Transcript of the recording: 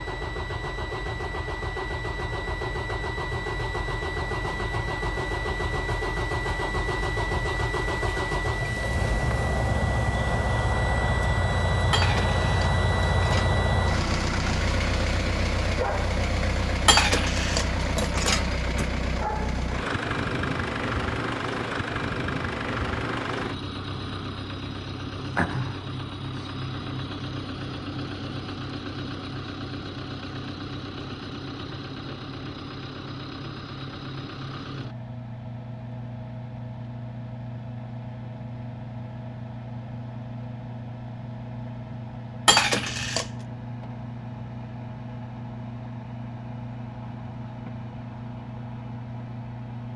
(no speech)